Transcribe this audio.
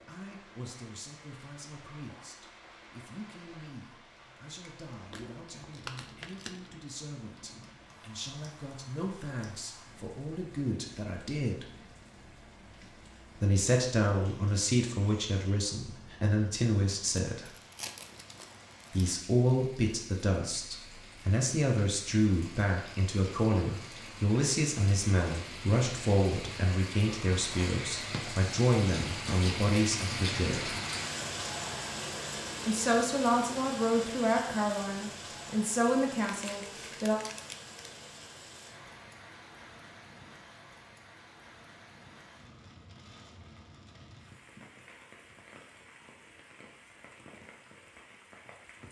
I was their sacrificial priest. If you kill me, I shall die without having done anything to deserve it, and shall have got no thanks for all the good that I did. Then he sat down on the seat from which he had risen, and Antinous said, "These all bit the dust." And as the others drew back into a corner, Ulysses and his men rushed forward and regained their spears by drawing them from the bodies of the dead. And so Sir Launcelot rode throughout Caroline, and so in the castle did all.